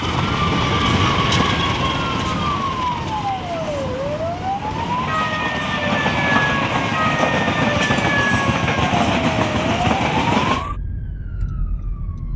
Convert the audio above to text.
(no speech)